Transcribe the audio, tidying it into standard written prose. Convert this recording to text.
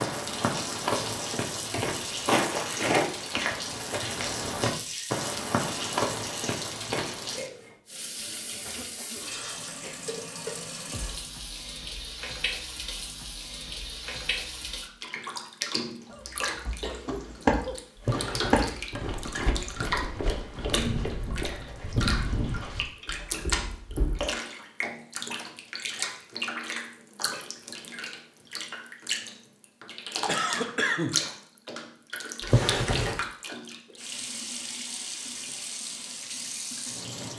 (no speech)